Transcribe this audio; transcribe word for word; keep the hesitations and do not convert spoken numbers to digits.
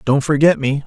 Don't forget me.